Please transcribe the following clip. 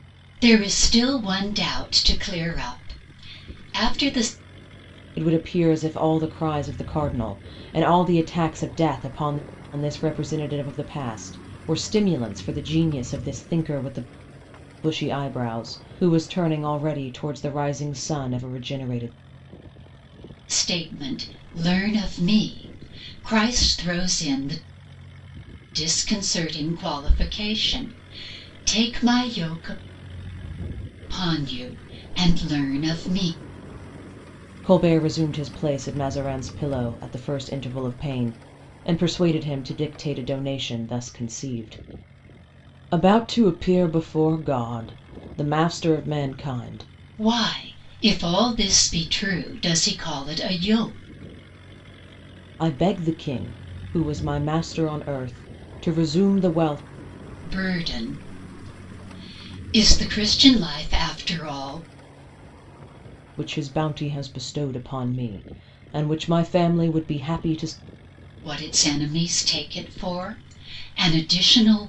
There is still one doubt to clear up. After this, it would appear as if all the cries of the Cardinal, and all the attacks of death upon this representative of the past, were stimulants for the genius of this thinker with the bushy eyebrows, who was turning already towards the rising sun of a regenerated statement, "Learn of me," Christ throws in the disconcerting qualification, "Take my yoke upon you and learn of me." Colbert resumed his place at Mazarin's pillow at the first interval of pain, and persuaded him to dictate a donation thus conceived. "About to appear before God, the master of mankind." Why, if all this be true, does he call it a yoke? "I beg the king, who was my master on earth, to resume the wealth." Burden. Is the Christian life, after all, which his bounty has bestowed upon me, and which my family would be happy to what its enemies take it for, an additional